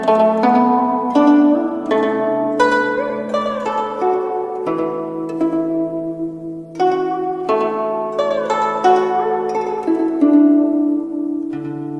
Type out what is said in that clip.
(no speech)